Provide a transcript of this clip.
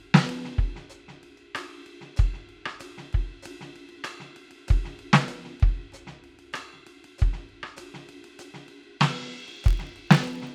(no speech)